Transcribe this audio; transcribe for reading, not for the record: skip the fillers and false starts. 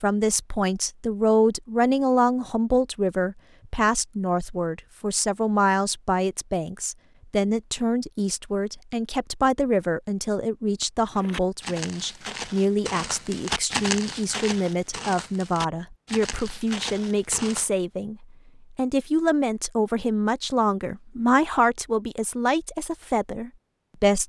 From this point, the road running along Humboldt River passed northward for several miles by its banks. Then it turned eastward and kept by the river until it reached the Humboldt Range, nearly at the extreme eastern limit of Nevada. Your profusion makes me saving, and if you lament over him much longer, my heart will be as light as a feather. Best